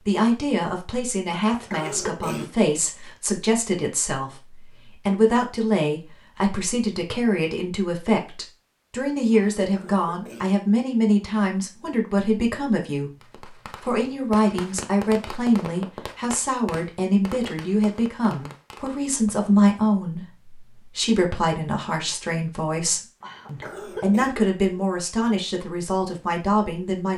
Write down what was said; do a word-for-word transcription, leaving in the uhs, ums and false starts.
The idea of placing a half mask upon the face suggested itself, and without delay I proceeded to carry it into effect. During the years that have gone, I have many, many times wondered what had become of you. For in your writings I read plainly how soured and embittered you had become, for reasons of my own. She replied in a harsh, strained voice, and none could have been more astonished at the result of my daubing than my